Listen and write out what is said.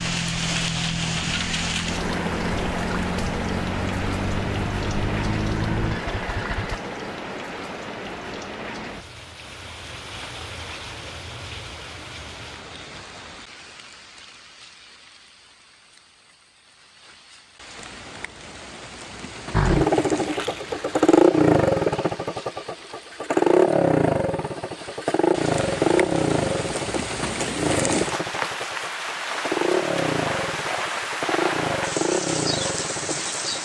(no speech)